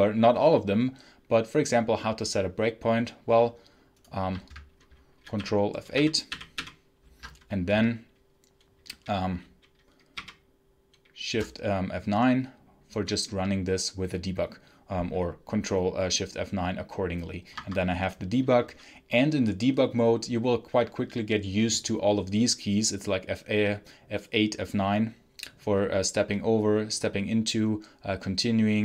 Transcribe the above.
or not all of them, but for example, how to set a breakpoint. Well, Control F8, and then Shift F9 for just running this with a debug, or Control Shift F9 accordingly. And then I have the debug, and in the debug mode, you will quite quickly get used to all of these keys. It's like F8, F9 for stepping over, stepping into, continuing,